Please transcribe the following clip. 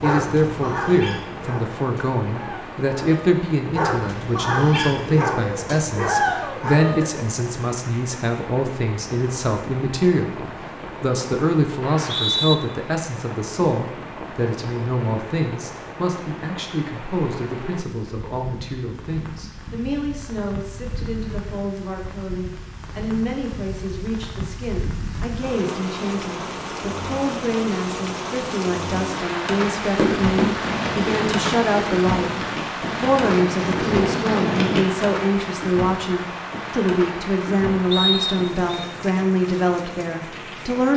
It is therefore clear from the foregoing that if there be an intellect which knows all things by its essence, then its essence must needs have all things in itself immaterially. Thus the early philosophers held that the essence of the soul, that it may know all things, must be actually composed of the principles of all material things. The mealy snow sifted into the folds of our clothing, and in many places reached the skin. I gazed enchanted. The cold gray masses, drifting like dust on a wind-swept plain, began to shut out the light. Forerunners of the coming storm I had been so anxiously watching, to the week to examine the limestone belt grandly developed there, to learn